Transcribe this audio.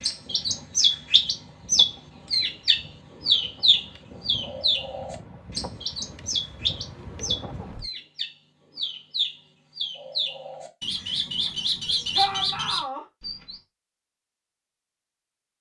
(no speech)